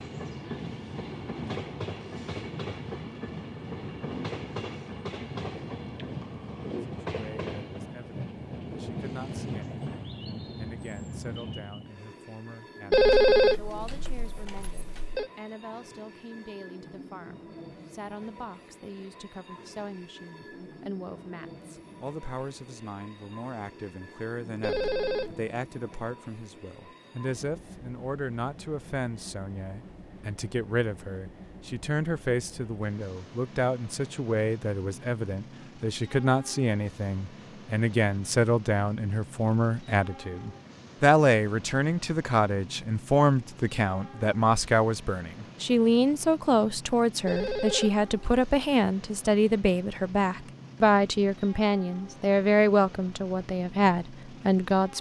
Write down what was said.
Settled down in her former habitat. Though all the chairs were mended, Annabelle still came daily to the farm, sat on the box they used to cover the sewing machine, and wove mats. All the powers of his mind were more active and clearer than ever, but they acted apart from his will. And as if, in order not to offend Sonia and to get rid of her, she turned her face to the window, looked out in such a way that it was evident that she could not see anything, and again settled down in her former attitude. Valet, returning to the cottage, informed the Count that Moscow was burning. She leaned so close towards her that she had to put up a hand to steady the babe at her back. Goodbye to your companions. They are very welcome to what they have had, and Godspeed.